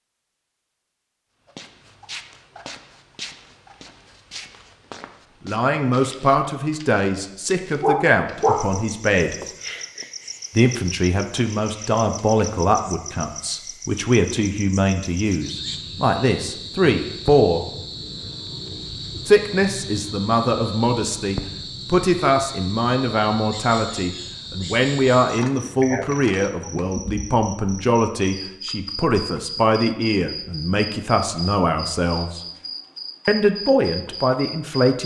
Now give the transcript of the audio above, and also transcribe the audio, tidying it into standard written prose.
Lying most part of his days, sick of the gout, upon his bed. The infantry had 2 most diabolical upward cuts, which we are too humane to use, like this, 3, 4. Sickness is the mother of modesty, putteth us in mind of our mortality, and when we are in the full career of worldly pomp and jollity, she putteth us by the ear, and maketh us know ourselves. Rendered buoyant by the inflated